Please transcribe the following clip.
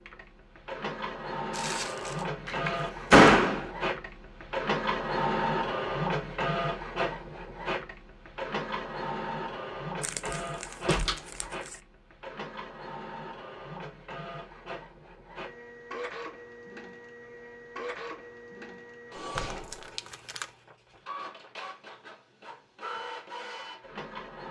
(no speech)